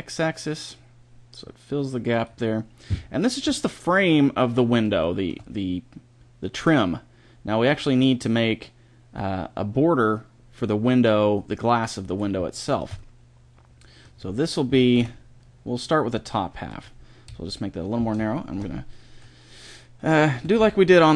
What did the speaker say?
x-axis, so it fills the gap there. And this is just the frame of the window, the trim. Now we actually need to make a border for the window, the glass of the window itself. So this will be, we'll start with the top half. So we'll just make that a little more narrow. I'm going to do like we did on